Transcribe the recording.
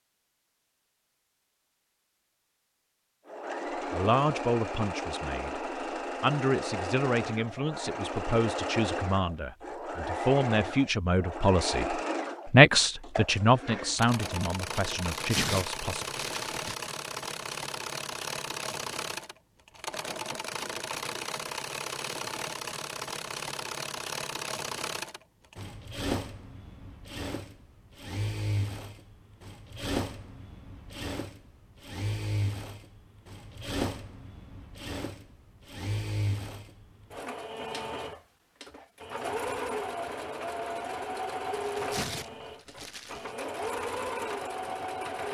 A large bowl of punch was made. Under its exhilarating influence, it was proposed to choose a commander and to form their future mode of policy. Next, the chinovniks sounded him on the question of Chichikov's possible.